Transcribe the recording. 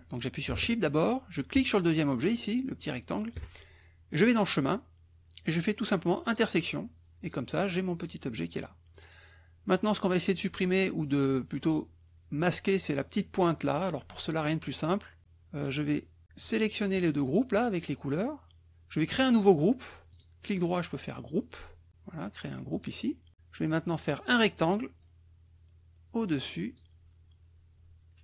Donc j'appuie sur Shift d'abord, je clique sur le deuxième objet ici, le petit rectangle, je vais dans chemin, et je fais tout simplement intersection, et comme ça j'ai mon petit objet qui est là. Maintenant ce qu'on va essayer de supprimer, ou de plutôt masquer, c'est la petite pointe là. Alors pour cela rien de plus simple, je vais sélectionner les deux groupes là avec les couleurs, je vais créer un nouveau groupe, clic droit je peux faire groupe, voilà, créer un groupe ici, je vais maintenant faire un rectangle au-dessus